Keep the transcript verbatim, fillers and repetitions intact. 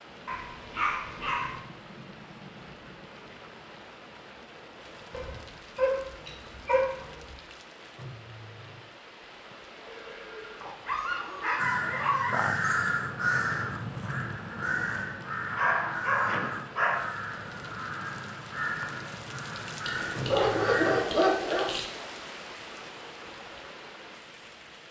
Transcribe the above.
(no speech)